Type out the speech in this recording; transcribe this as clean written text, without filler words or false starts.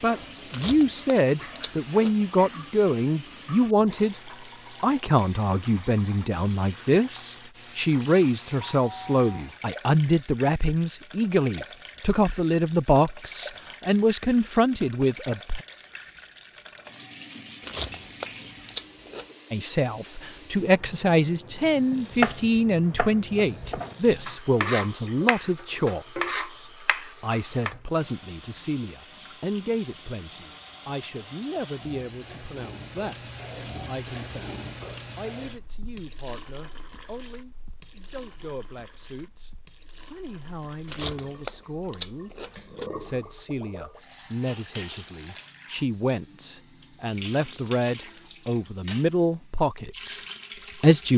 But you said that when you got going, you wanted... I can't argue bending down like this. She raised herself slowly. I undid the wrappings eagerly, took off the lid of the box, and was confronted with myself to exercises 10, 15, and 28. This will want a lot of chalk, I said pleasantly to Celia, and gave it plenty. I should never be able to pronounce that, I confess. I leave it to you, partner. Only, don't go a black suit. Funny how I'm doing all the scoring, said Celia meditatively. She went and left the red over the middle pocket. As